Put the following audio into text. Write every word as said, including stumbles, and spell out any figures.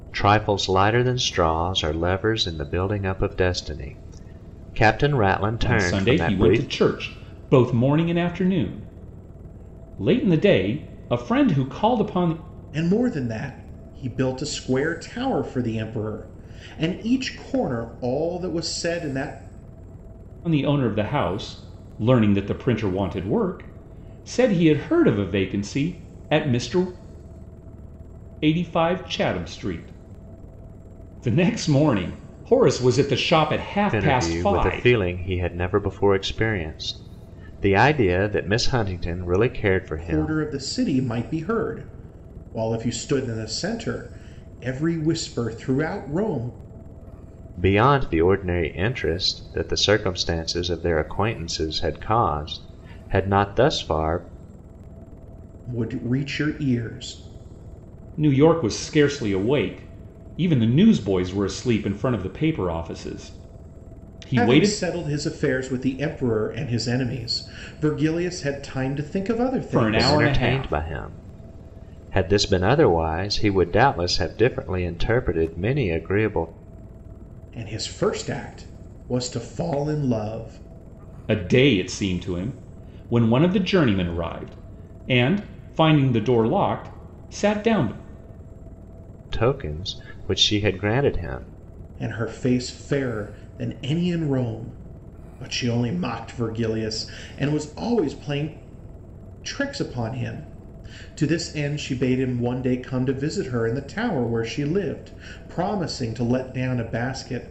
Trifles lighter than straws are levers in the building up of destiny. Captain Rattlin turned On Sunday, from that he brief... went to church, both morning and afternoon. Late in the day, a friend who called upon... And more than that, he built a square tower for the emperor, and each corner all that was said in that... On the owner of the house, learning that the printer wanted work, said he had heard of a vacancy at Mister eighty-five Chatham Street. The next morning, Horace was at the shop at half past five. With a feeling he had never before experienced. The idea that Miss Huntington really cared for him. A quarter of the city might be heard, while if you stood in the center, every whisper throughout Rome. Beyond the ordinary interest that the circumstances of their acquaintances had caused, had not thus far would reach your ears. New York was scarcely awake. Even the newsboys were asleep in front of the paper offices. He Having waited. settled his affairs with the emperor and his enemies, Virgilius had time to think of other things. For an hour and a half. By him. Had this been otherwise, he would doubtless have differently interpreted many agreeable. And his first act was to fall in love. A day, it seemed to him, when one of the journeymen arrived, and, finding the door locked, sat down. Tokens which she had granted him. And her face fairer than any in Rome. But she only mocked Virgilius, and was always playing tricks upon him. To this end she bade him one day come to visit her in the tower where she lived, promising to let down a basket